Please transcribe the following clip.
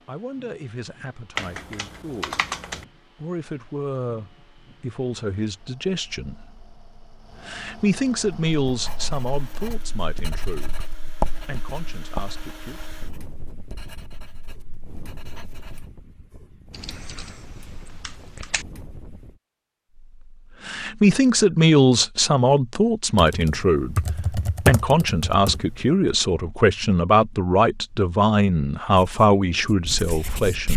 I wonder if his appetite was good, or if also his digestion. Methinks at meals some odd thoughts might intrude, and conscience ask acute. Methinks at meals some odd thoughts might intrude, and conscience ask a curious sort of question about the right divine, how far we should sell flesh and